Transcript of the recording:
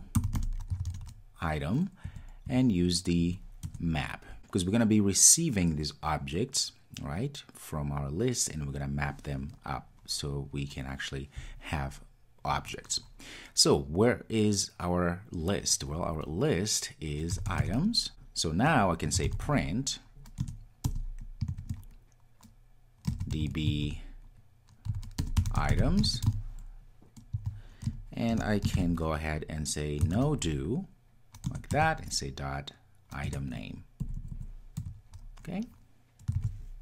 item and use the map, because we're going to be receiving these objects, right, from our list, and we're going to map them up so we can actually have objects. So where is our list? Well, our list is items. So now I can say print db items, and I can go ahead and say no do like that and say dot item name. Okay.